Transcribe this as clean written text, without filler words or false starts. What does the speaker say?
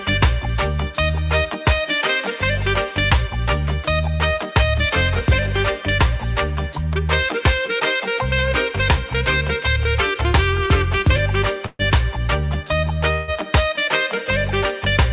(no speech)